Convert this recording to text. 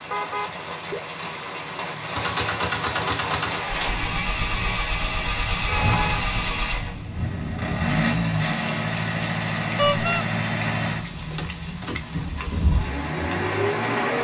(no speech)